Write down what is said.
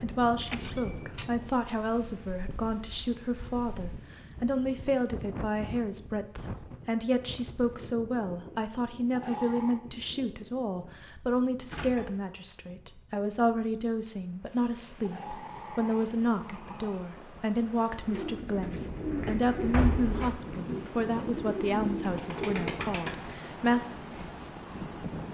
And while she spoke, I thought how Elzevir had gone to shoot her father, and only failed of it by a hair's breadth. And yet she spoke so well, I thought he never really meant to shoot at all, but only to scare the magistrate. I was already dozing, but not asleep, when there was a knock at the door, and in walked Mr. Glennie. And of the Moon Hospital, for that was what the almshouses were now called,